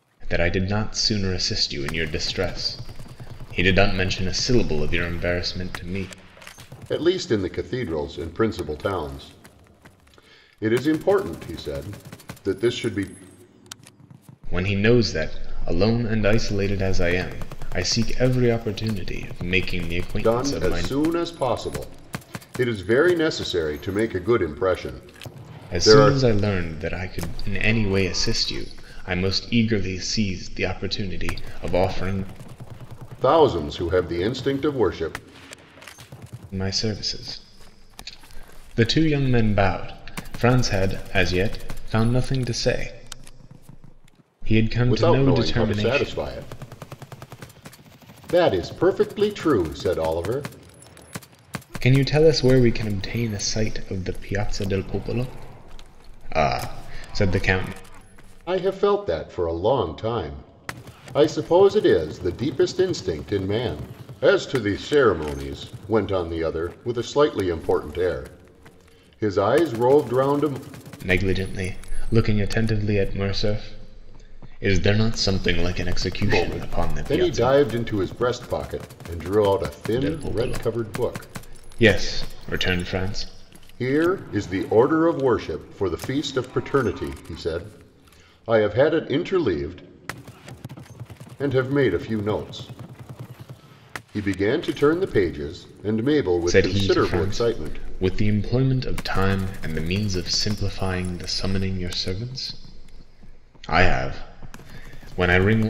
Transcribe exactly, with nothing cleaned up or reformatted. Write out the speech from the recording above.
that I did not sooner assist you in your distress. He did not mention a syllable of your embarrassment to me. At least in the cathedrals and principal towns. It is important, he said, that this should be... When he knows that, alone and isolated as I am, I seek every opportunity of making the acquaintance of my... Done as soon as possible. It is very necessary to make a good impression. As soon as I learned that I could in any way assist you, I most eagerly seized the opportunity of offering... Thousands who have the instinct of worship... my services. The two young men bowed. Franz had, as yet, found nothing to say. He had come to no determination. How to satisfy it. That is perfectly true, said Oliver. Can you tell us where we can obtain a sight of the Piazza del Popolo? Ah, said the Count. I have felt that for a long time. I suppose it is the deepest instinct in man. As to the ceremonies, went on the other, with a slightly important air. His eyes roved round him negligently, looking attentively at Morcerf. Is there not something like an execution Moment. upon the Piazza? Then he dived into his breast pocket and drew out a thin, red-covered book. Yes, returned Franz. Here is the order of worship for the Feast of Paternity, he said. I have had it interleaved and have made a few notes. He began to turn the pages, and Mabel, with said considerable Franz, excitement. With the employment of time and the means of simplifying the summoning your servants? I have. When I ring...